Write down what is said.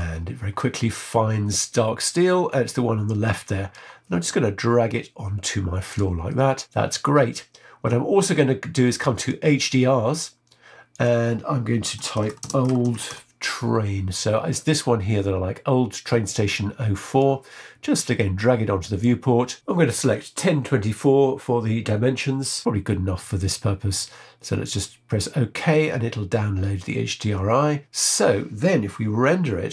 And it very quickly finds dark steel. It's the one on the left there. And I'm just going to drag it onto my floor like that. That's great. What I'm also going to do is come to HDRs, and I'm going to type old train. So it's this one here that I like, old train station 04. Just again, drag it onto the viewport. I'm going to select 1024 for the dimensions. Probably good enough for this purpose. So let's just press OK and it'll download the HDRI. So then if we render it,